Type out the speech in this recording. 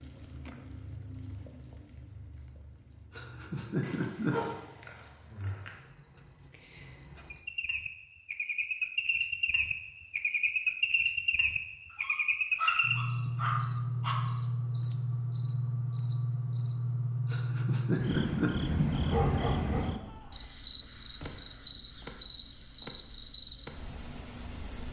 (no speech)